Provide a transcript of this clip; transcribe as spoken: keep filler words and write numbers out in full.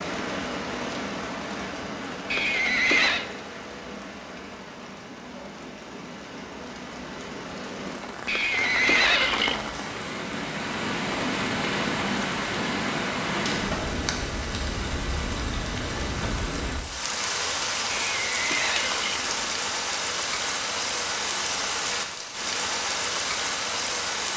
(no speech)